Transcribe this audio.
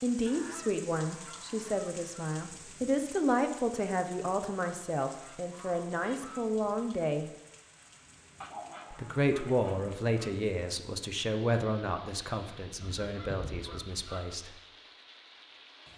"Indeed, sweet one," she said with a smile, "it is delightful to have you all to myself, and for a nice whole long day." The great war of later years was to show whether or not this confidence in his own abilities was misplaced.